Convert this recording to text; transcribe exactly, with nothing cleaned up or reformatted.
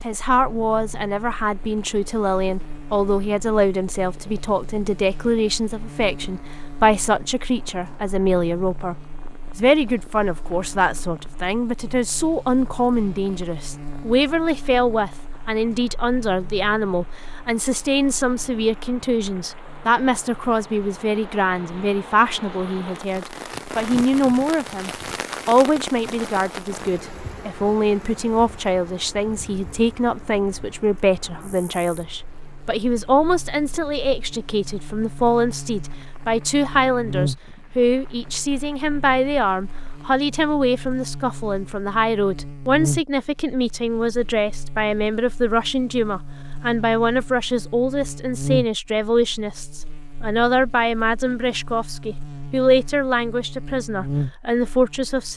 His heart was and ever had been true to Lillian, although he had allowed himself to be talked into declarations of affection by such a creature as Amelia Roper. It's very good fun, of course, that sort of thing, but it is so uncommon dangerous. Waverley fell with, and indeed under, the animal, and sustained some severe contusions. That Mister Crosbie was very grand and very fashionable, he had heard, but he knew no more of him, all which might be regarded as good, if only in putting off childish things he had taken up things which were better than childish. But he was almost instantly extricated from the fallen steed by two Highlanders, who, each seizing him by the arm, hurried him away from the scuffle and from the high road. One significant meeting was addressed by a member of the Russian Duma, and by one of Russia's oldest and sanest revolutionists, another by Madame Breshkovsky, who later languished a prisoner in the fortress of